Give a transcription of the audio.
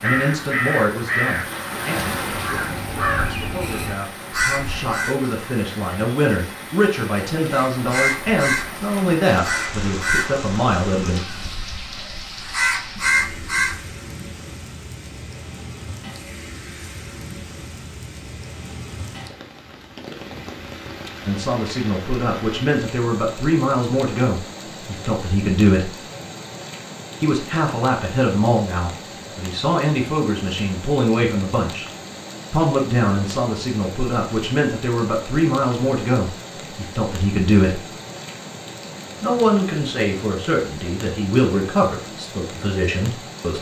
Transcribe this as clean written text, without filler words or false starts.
In an instant more, it was done. And Tom shot over the finish line, a winner, richer by $10,000, and not only that, but he had picked up a mile that had been... and saw the signal put up, which meant that there were about 3 miles more to go. He felt that he could do it. He was half a lap ahead of them all now, but he saw Andy Foger's machine pulling away from the bunch. Tom looked down and saw the signal put up, which meant that there were about 3 miles more to go. He felt that he could do it. "No one can say for certainty that he will recover," spoke the physician.